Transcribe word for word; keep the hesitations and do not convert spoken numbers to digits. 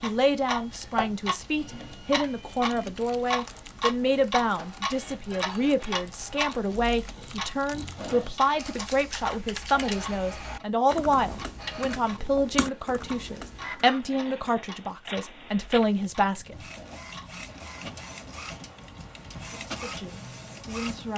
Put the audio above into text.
He lay down, sprang to his feet, hid in the corner of a doorway, then made a bound, disappeared, reappeared, scampered away. He turned, replied to the grapeshot with his thumb at his nose, and all the while went on pillaging the cartouches, emptying the cartridge boxes, and filling his basket. The